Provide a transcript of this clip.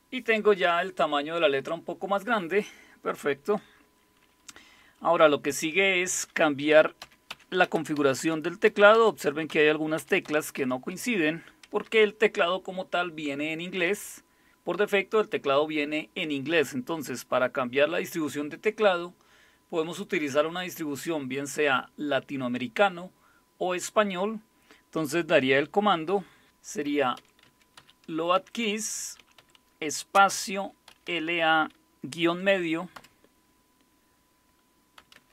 Y tengo ya el tamaño de la letra un poco más grande. Perfecto. Ahora lo que sigue es cambiar la configuración del teclado. Observen que hay algunas teclas que no coinciden porque el teclado como tal viene en inglés. Por defecto el teclado viene en inglés. Entonces, para cambiar la distribución de teclado podemos utilizar una distribución bien sea latinoamericano o español. Entonces daría el comando, sería load keys espacio LA-medio